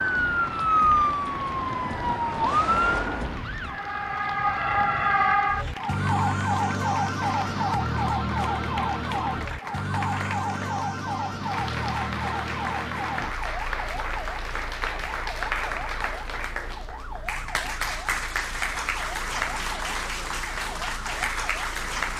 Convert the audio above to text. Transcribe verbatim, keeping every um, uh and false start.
(no speech)